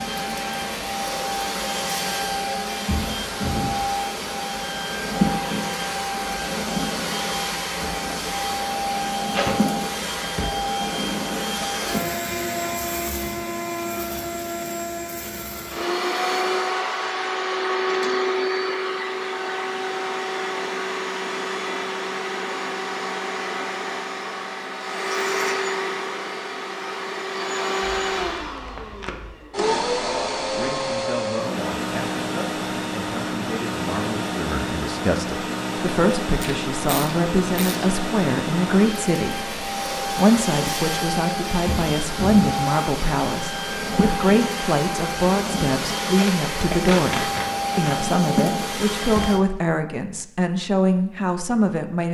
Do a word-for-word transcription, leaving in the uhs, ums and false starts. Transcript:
The first picture she saw represented a square in a great city, one side of which was occupied by a splendid marble palace, with great flights of broad steps leading up to the door, leading up some of it, which filled her with arrogance, and showing how some of it might